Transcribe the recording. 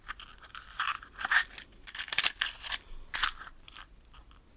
(no speech)